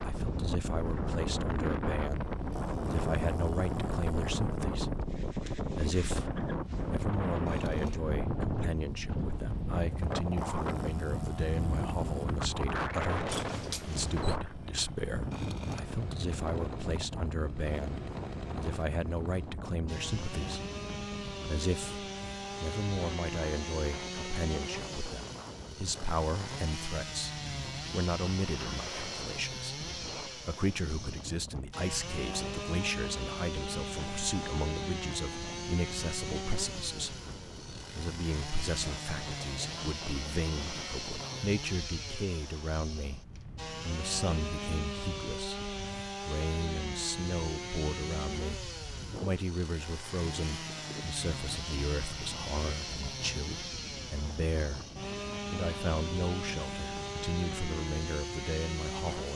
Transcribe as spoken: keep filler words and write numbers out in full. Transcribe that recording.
I felt as if I were placed under a ban, as if I had no right to claim their sympathies, as if evermore might I enjoy companionship with them. I continued for the remainder of the day in my hovel in a state of utter and stupid despair. I felt as if I were placed under a ban, as if I had no right to claim their sympathies, as if nevermore might I enjoy companionship with them. His power and threats were not omitted in my calculations. A creature who could exist in the ice caves of the glaciers and hide himself from pursuit among the ridges of inaccessible precipices was a being possessing faculties would be vain hope. Nature decayed around me, and the sun became heatless. Rain and snow poured around me. Mighty rivers were frozen. The surface of the earth was hard and chill and bare, and I found no shelter. Continued for the remainder of the day in my hovel